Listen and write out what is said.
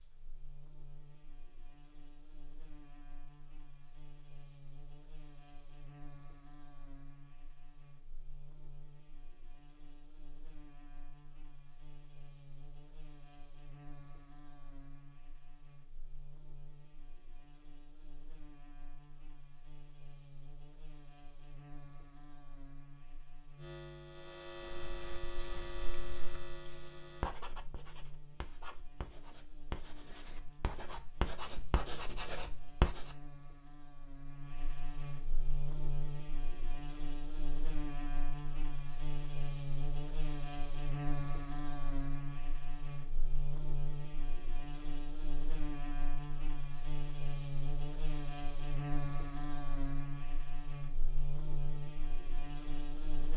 (no speech)